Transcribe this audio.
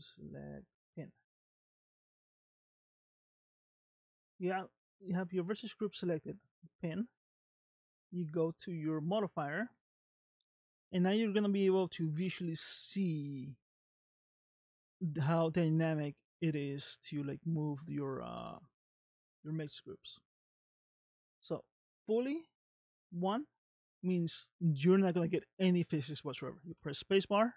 Select pin. Yeah, you have your versus group selected, pin. You go to your modifier, and now you're gonna be able to visually see how dynamic it is to like move your mixed groups. So fully 1 means you're not gonna get any physics whatsoever. You press spacebar,